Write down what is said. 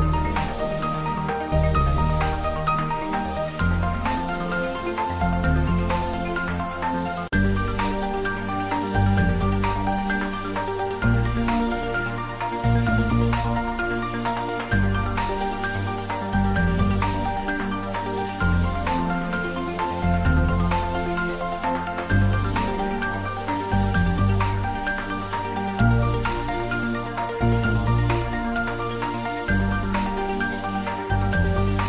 (no speech)